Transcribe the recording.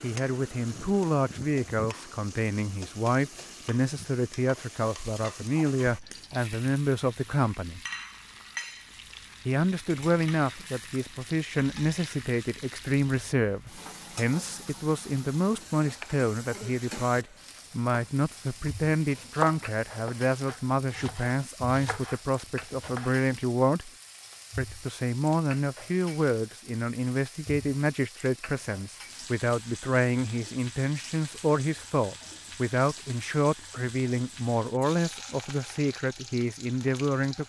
He had with him 2 large vehicles containing his wife, the necessary theatrical paraphernalia, and the members of the company. He understood well enough that his position necessitated extreme reserve. Hence, it was in the most modest tone that he replied, "Might not the pretended drunkard have dazzled Mother Chupin's eyes with the prospect of a brilliant reward?" To say more than a few words in an investigative magistrate's presence, without betraying his intentions or his thoughts, without, in short, revealing more or less of the secret he is endeavoring to